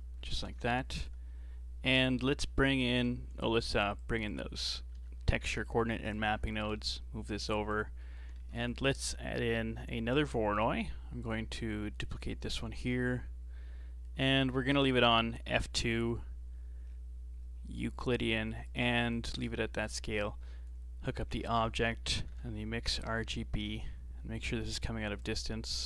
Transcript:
just like that. And let's bring in those texture coordinate and mapping nodes. Move this over, and let's add in another Voronoi. I'm going to duplicate this one here, and we're going to leave it on F2 Euclidean and leave it at that scale. Hook up the object and the mix RGB and make sure this is coming out of distance.